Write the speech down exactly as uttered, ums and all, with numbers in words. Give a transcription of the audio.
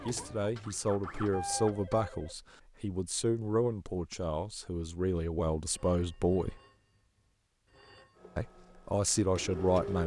Yesterday he sold a pair of silver buckles. He would soon ruin poor Charles, who is really a well-disposed boy. I said I should write no